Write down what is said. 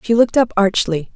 He looked up archly.